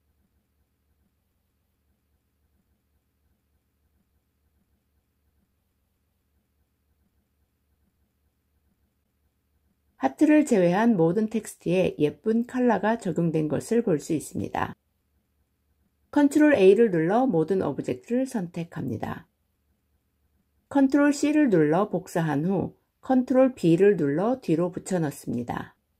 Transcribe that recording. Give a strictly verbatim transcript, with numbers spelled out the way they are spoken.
하트를 제외한 모든 텍스트에 예쁜 컬러가 적용된 것을 볼 수 있습니다. 컨트롤 에이를 눌러 모든 오브젝트를 선택합니다. 컨트롤 씨를 눌러 복사한 후 컨트롤 비를 눌러 뒤로 붙여 넣습니다.